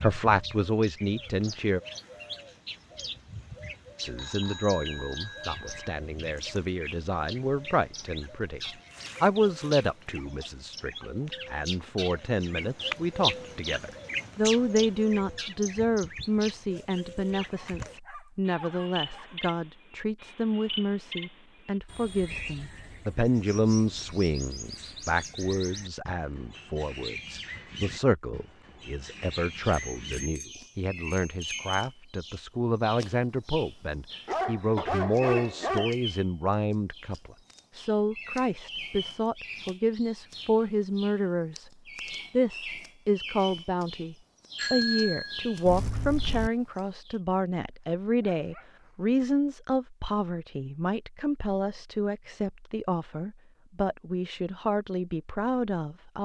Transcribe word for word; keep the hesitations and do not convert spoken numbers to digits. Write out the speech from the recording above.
Her flat was always neat and cheerful. In the drawing room, notwithstanding their severe design, were bright and pretty. I was led up to Missus Strickland, and for ten minutes we talked together. Though they do not deserve mercy and beneficence, nevertheless God treats them with mercy and forgives them. The pendulum swings backwards and forwards. The circle is ever traveled anew. He had learnt his craft at the school of Alexander Pope, and he wrote moral stories in rhymed couplets. So Christ besought forgiveness for his murderers. This is called bounty. A year to walk from Charing Cross to Barnet every day. Reasons of poverty might compel us to accept the offer, but we should hardly be proud of